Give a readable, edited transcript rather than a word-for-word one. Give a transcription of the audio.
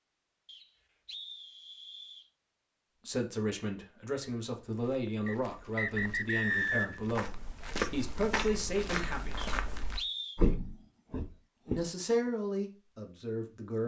said Sir Richmond, addressing himself to the lady on the rock rather than to the angry parent below. "He's perfectly safe and happy." "Necessarily," observed the girl.